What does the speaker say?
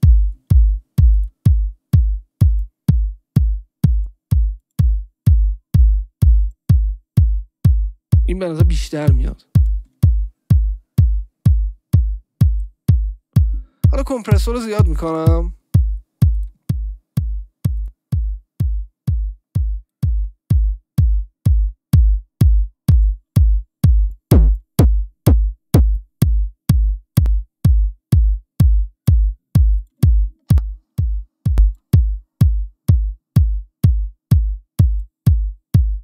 این به نظر بیشتر میاد. حالا کمپرسور رو زیاد میکنم.